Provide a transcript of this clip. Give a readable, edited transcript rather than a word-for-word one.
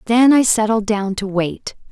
Then I settled down to wait.